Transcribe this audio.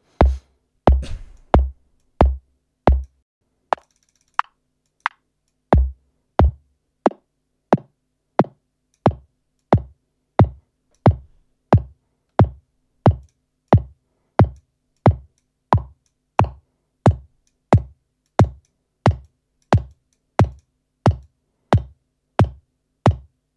(no speech)